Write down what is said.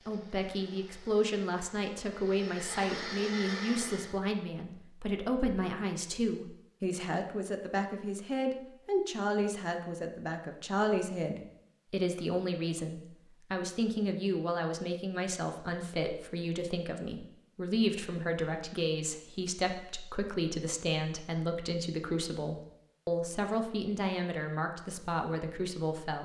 Oh, Becky, the explosion last night took away my sight, made me a useless blind man, but it opened my eyes too. His hat was at the back of his head, and Charlie's hat was at the back of Charlie's head. It is the only reason. I was thinking of you while I was making myself unfit for you to think of me. Relieved from her direct gaze, he stepped quickly to the stand and looked into the crucible. Several feet in diameter marked the spot where the crucible fell.